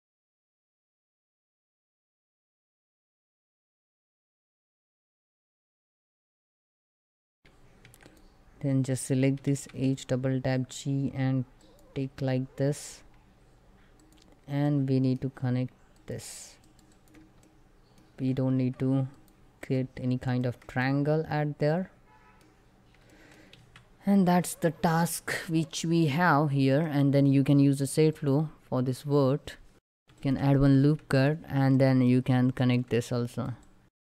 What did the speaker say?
Then just select this edge, double tap G and take like this, and we need to connect this. We don't need to create any kind of triangle at there. And that's the task which we have here. And then you can use the set flow for this word. You can add one loop cut, and then you can connect this also.